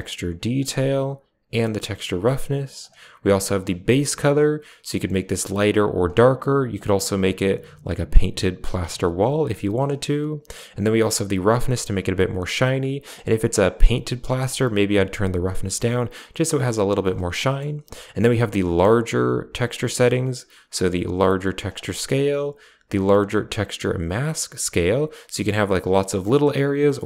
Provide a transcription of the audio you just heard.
texture detail and the texture roughness. We also have the base color, so you could make this lighter or darker. You could also make it like a painted plaster wall if you wanted to. And then we also have the roughness to make it a bit more shiny. And if it's a painted plaster, maybe I'd turn the roughness down just so it has a little bit more shine. And then we have the larger texture settings, so the larger texture scale, the larger texture mask scale, so you can have like lots of little areas